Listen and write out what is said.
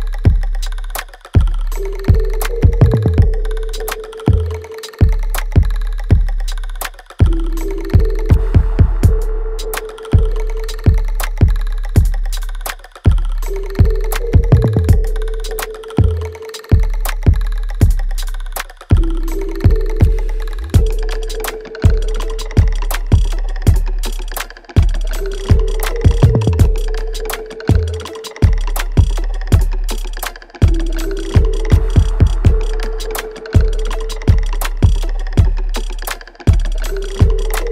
(no speech)